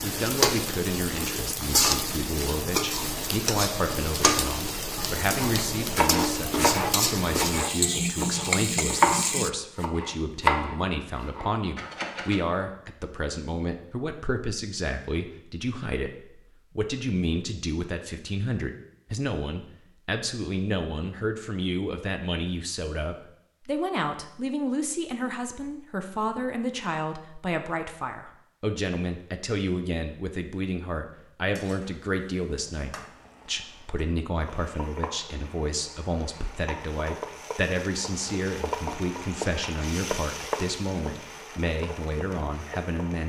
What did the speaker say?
We've done what we could in your interest in this dispute, Milovic. Nikolai Parfenovich, for having received from you such as a compromising refusal to explain to us the source from which you obtained the money found upon you. We are, at the present moment, for what purpose exactly did you hide it? What did you mean to do with that 1,500? Has no one, absolutely no one, heard from you of that money you sewed up? They went out, leaving Lucy and her husband, her father, and the child by a bright fire. Oh, gentlemen, I tell you again, with a bleeding heart, I have learned a great deal this night, put in Nikolai Parfenovich in a voice of almost pathetic delight, that every sincere and complete confession on your part at this moment may, later on, have an immense